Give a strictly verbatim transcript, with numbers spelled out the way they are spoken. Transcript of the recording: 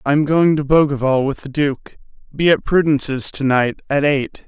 I'm going to Bougival with the Duke. Be at Prudence's tonight at eight.